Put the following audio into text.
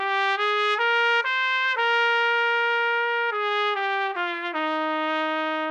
(no speech)